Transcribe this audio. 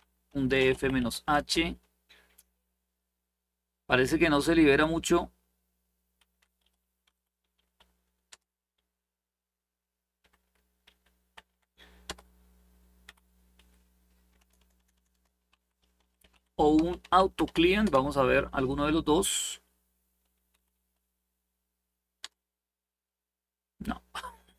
un df menos h. Parece que no se libera mucho. O un autoclient, vamos a ver alguno de los dos. No,